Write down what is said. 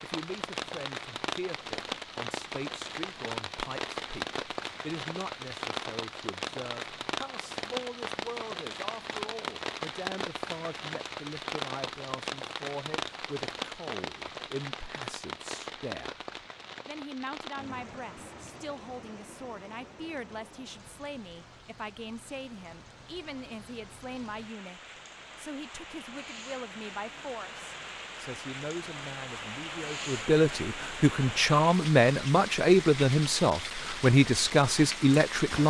If you meet a friend from Clearfield on Spate Street or on Pikes Peak, it is not necessary to observe how small this world is. After all, Madame Defarge met the lifted eyebrows and forehead with a cold, impassive stare. Then he mounted on my breast, still holding the sword, and I feared lest he should slay me if I gainsayed him, even as he had slain my eunuch. So he took his wicked will of me by force. Says he knows a man of mediocre ability who can charm men much abler than himself when he discusses electric light.